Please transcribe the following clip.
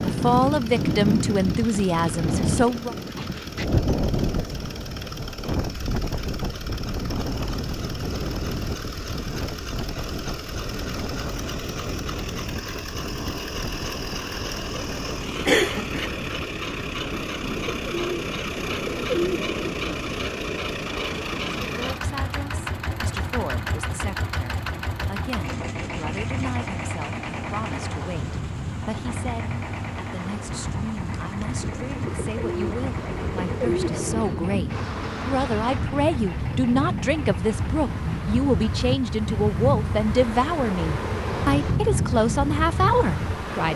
Fall a victim to enthusiasms so Mr. Ford was the secretary. Again, Brother denied himself and promised to wait. But he said, "At the next stream, I must drink. Say what you will. My thirst is so great. Brother, I pray you, do not drink of this brook. You will be changed into a wolf and devour me." "It is close on the half hour," cried